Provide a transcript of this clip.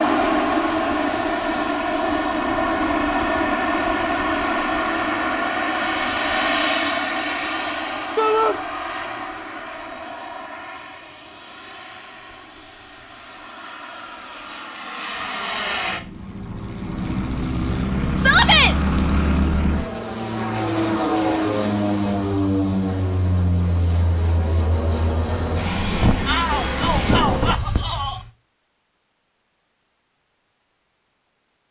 (no speech)